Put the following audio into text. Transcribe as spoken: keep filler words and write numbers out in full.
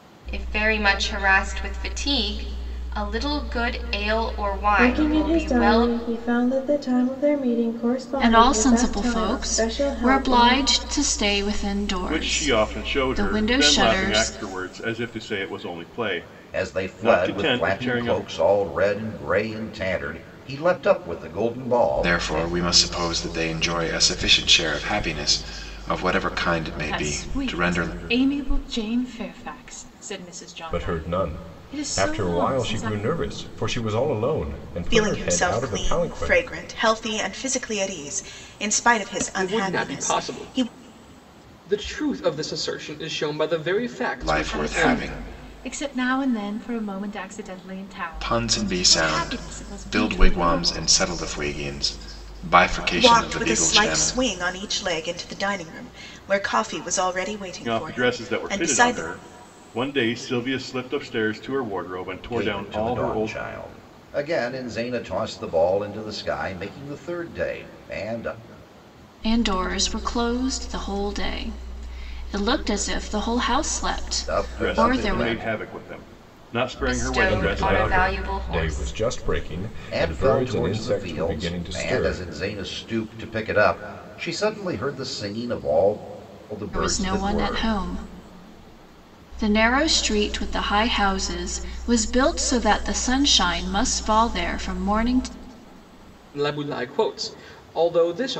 If very much harassed with fatigue, a little good ale or wine Looking will in his be diary, well. He found that the time of their meeting corresponded and all sensible folks were obliged to stay within doors, which she often showed the her, window then shutters afterwards, as if to say it was only play. As they fled with flapping cloaks all red and gray and tattered, he leapt up with the golden ball. Therefore, we must suppose that they enjoy a sufficient share of happiness, of whatever kind it may be, to render amiable Jane Fairfax, said Missus John, but heard none. After a while she grew nervous, for she was all alone, and put her head out of the palanquin. Fragrant, healthy, and physically at ease, in spite of his unhappiness. It would not be possible. He... The truth of this assertion is shown by the very fact. Life worth having. Except now and then, for a moment accidentally in town. Puns and be sound, build wigwams and settle the Fuegians. Bifurcation Walked of the with a slight channel. Swing on each leg into the dining room, where coffee was already waiting for him. Dresses that were fitted on her. One day, Sylvia slipped upstairs to her wardrobe and tore down all her old child. Again, Inzana tossed the ball into the sky, making the third day, and... And doors were closed the whole day. It looked as if the whole house slept, or there were... made havoc with them. Not sparing her wedding dress on a valuable horse. Day was just breaking, and birds and insects were beginning to stir. And as Inzana stooped to pick it up, she suddenly heard the singing of all the birds that were. There was no one at home. The narrow street with the high houses was built so that the sunshine must fall there from morning to... La Boulaye quotes, although this